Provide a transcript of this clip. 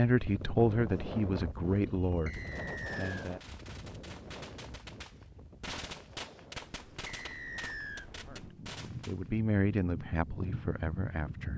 entered he told her that he was a great lord, and that they would be married and live happily forever after.